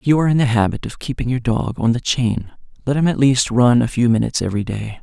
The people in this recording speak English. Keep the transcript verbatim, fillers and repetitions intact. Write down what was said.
You are in the habit of keeping your dog on the chain. Let him at least run a few minutes every day.